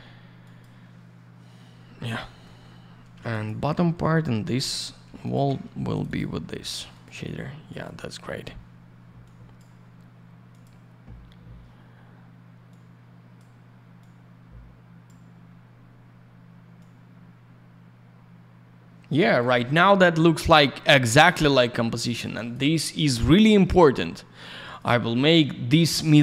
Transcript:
Yeah. And bottom part and this wall will be with this shader. Yeah, that's great. Yeah, right now that looks like exactly like composition, and this is really important. I will make this